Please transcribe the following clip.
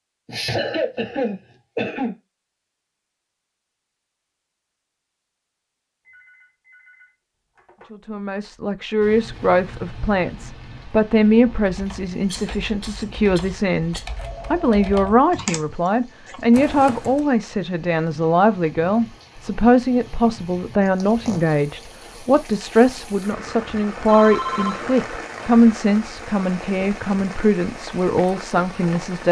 To a most luxurious growth of plants, but their mere presence is insufficient to secure this end. I believe you are right, he replied, and yet I've always set her down as a lively girl. Supposing it possible that they are not engaged, what distress would not such an inquiry inflict? Common sense, common care, common prudence were all sunk in Mrs.